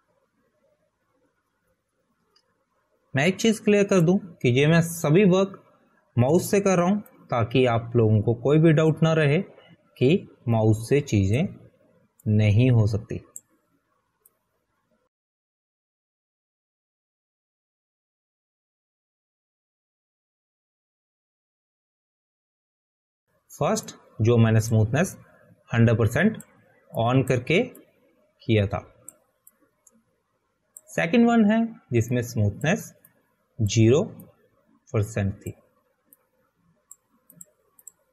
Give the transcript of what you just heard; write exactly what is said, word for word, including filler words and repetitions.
मैं एक चीज़ क्लियर कर दूं कि ये मैं सभी वर्क माउस से कर रहा हूं ताकि आप लोगों को कोई भी डाउट ना रहे कि माउस से चीज़ें नहीं हो सकती। फर्स्ट जो मैंने स्मूथनेस हंड्रेड परसेंट ऑन करके किया था, सेकंड वन है जिसमें स्मूथनेस जीरो परसेंट थी।